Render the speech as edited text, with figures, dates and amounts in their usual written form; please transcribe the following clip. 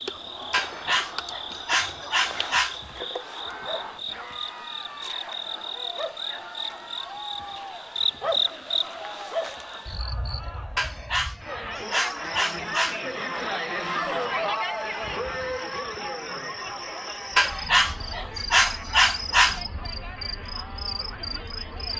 (no speech)